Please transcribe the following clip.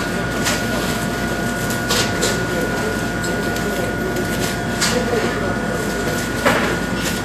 (no speech)